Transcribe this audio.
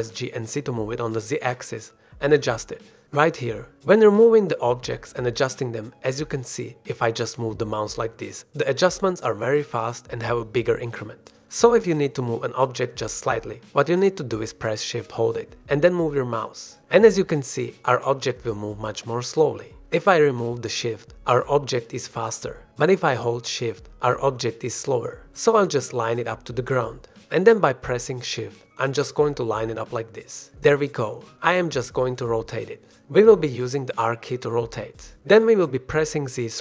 SG and C to move it on the Z axis and adjust it. Right here, when removing the objects and adjusting them, as you can see, if I just move the mouse like this, the adjustments are very fast and have a bigger increment. So if you need to move an object just slightly, what you need to do is press Shift, hold it, and then move your mouse. And as you can see, our object will move much more slowly. If I remove the Shift, our object is faster, but if I hold Shift, our object is slower. So I'll just line it up to the ground. And then by pressing Shift, I'm just going to line it up like this. There we go. I am just going to rotate it. We will be using the R key to rotate. Then we will be pressing Z